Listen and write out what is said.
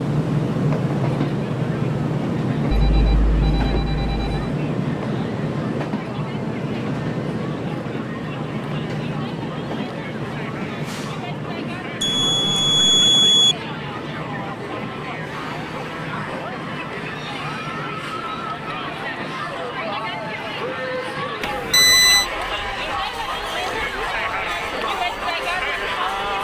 (no speech)